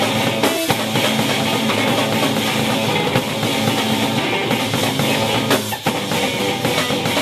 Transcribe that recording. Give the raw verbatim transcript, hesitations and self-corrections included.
(no speech)